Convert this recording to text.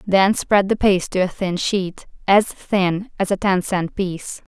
Then spread the paste to a thin sheet, as thin as a 10-cent piece.